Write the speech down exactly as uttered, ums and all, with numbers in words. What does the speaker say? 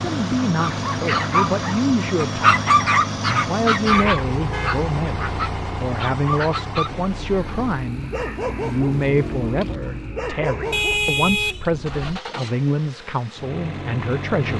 Be not so, but use your power, while you may go merry, for having lost but once your prime, you may forever tarry. Once President of England's Council and her Treasury,